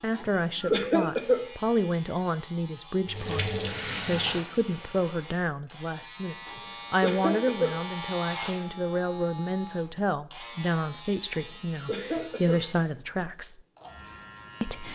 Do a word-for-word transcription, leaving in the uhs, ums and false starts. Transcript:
After I shook Trot, Polly went on to Nita's bridge party, because she couldn't throw her down at the last minute. I wandered around until I came to the Railroad Men's Hotel, down on State Street, you know, the other side of the tracks."